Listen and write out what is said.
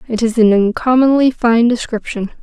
It is an uncommonly fine description.